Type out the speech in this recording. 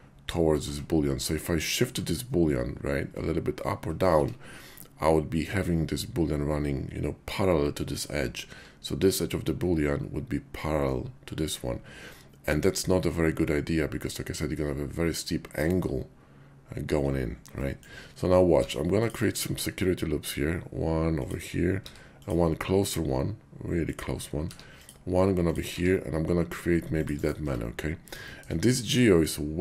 towards this Boolean. So if I shifted this Boolean, right, a little bit up or down, I would be having this Boolean running, you know, parallel to this edge. So this edge of the Boolean would be parallel to this one. And that's not a very good idea because, like I said, you're going to have a very steep angle going in, right? So now watch. I'm going to create some security loops here. One over here and one closer one, really close one. One going to be here, and I'm going to create maybe that manner, okay? And this geo is